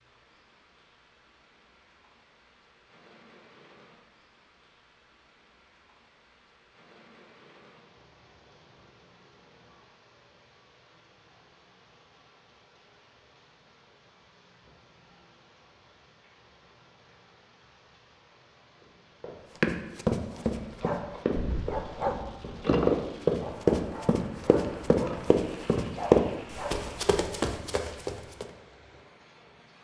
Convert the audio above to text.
(no speech)